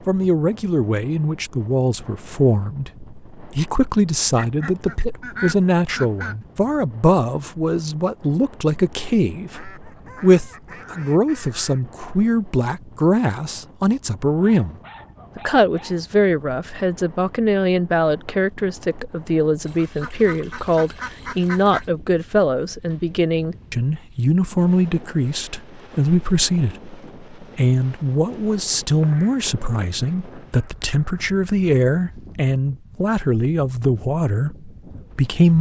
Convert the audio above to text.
From the irregular way in which the walls were formed, he quickly decided that the pit was a natural one. Far above was what looked like a cave, with a growth of some queer black grass on its upper rim. The cut, which is very rough, has a bacchanalian ballad characteristic of the Elizabethan period, called "Ye Knot of Good Fellows," and beginning, uniformly decreased as we proceeded. And what was still more surprising, that the temperature of the air, and latterly of the water, became